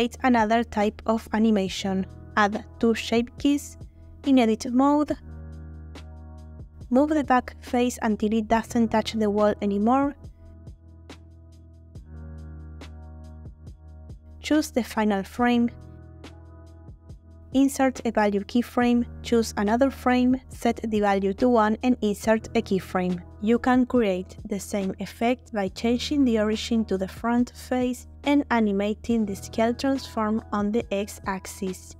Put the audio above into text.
It's another type of animation. Add 2 shape keys in edit mode. Move the back face until it doesn't touch the wall anymore. Choose the final frame. Insert a value keyframe, choose another frame, set the value to 1 and insert a keyframe. You can create the same effect by changing the origin to the front face and animating the scale transform on the x-axis.